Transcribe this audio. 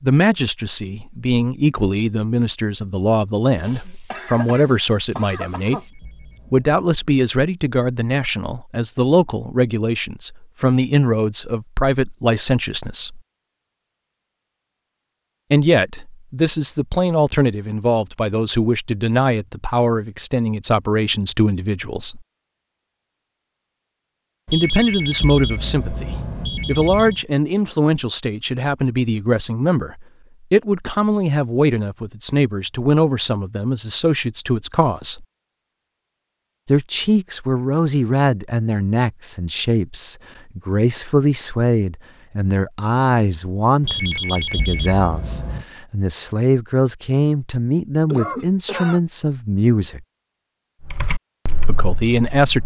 The magistracy, being equally the ministers of the law of the land, from whatever source it might emanate, would doubtless be as ready to guard the national as the local regulations from the inroads of private licentiousness. And yet, this is the plain alternative involved by those who wish to deny it the power of extending its operations to individuals. Independent of this motive of sympathy, if a large and influential state should happen to be the aggressing member, it would commonly have weight enough with its neighbors to win over some of them as associates to its cause. Their cheeks were rosy red, and their necks and shapes gracefully swayed, and their eyes wantoned like the gazelles, and the slave girls came to meet them with instruments of music. Difficulty in ascertaining